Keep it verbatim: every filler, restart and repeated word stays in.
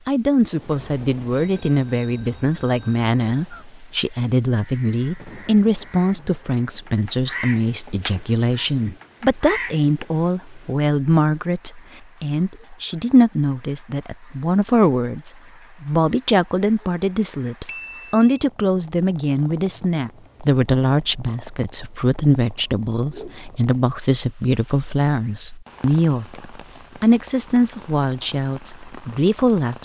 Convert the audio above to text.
I don't suppose I did word it in a very business-like manner, she added laughingly in response to Frank Spencer's amazed ejaculation. But that ain't all, wailed Margaret, and she did not notice that at one of her words, Bobby chuckled and parted his lips, only to close them again with a snap. There were the large baskets of fruit and vegetables and the boxes of beautiful flowers. New York, an existence of wild shouts, gleeful laughter,